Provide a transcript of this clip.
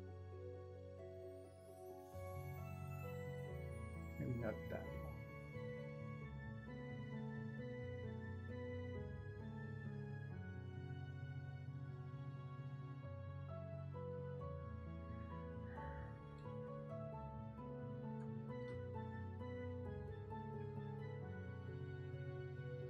Maybe not that long.